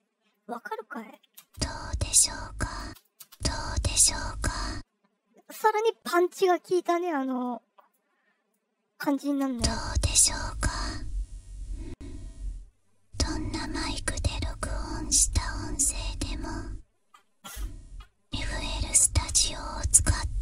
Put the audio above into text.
わかるかい？どうでしょうか。どうでしょうか。さらにパンチが効いたね、感じになるんだよ。どうでしょうか。どんなマイクで録音した音声でも FL スタジオを使って